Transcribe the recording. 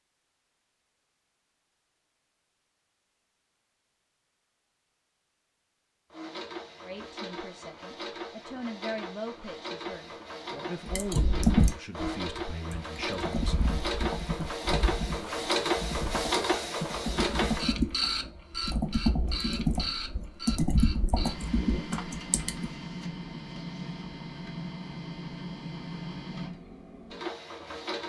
Great tune per second. A tone of very low pitch is heard. What if all people should refuse to pay rent and shelter themselves?